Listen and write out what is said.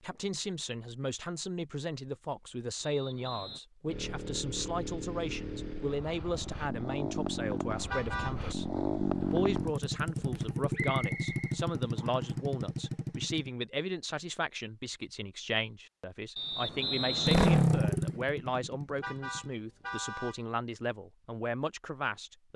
Captain Simpson has most handsomely presented the Fox with a sail and yards, which, after some slight alterations, will enable us to add a main topsail to our spread of canvas. The boys brought us handfuls of rough garnets, some of them as large as walnuts, receiving with evident satisfaction biscuits in exchange. I think we may safely infer that where it lies unbroken and smooth, the supporting land is level, and where much crevassed,